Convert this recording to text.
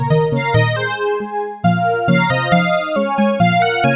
(no speech)